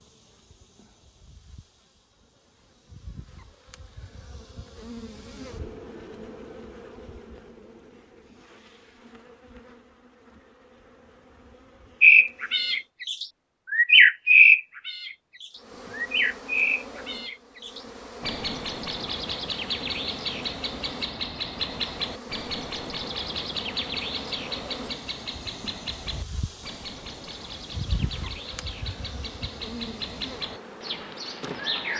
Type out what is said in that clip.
(no speech)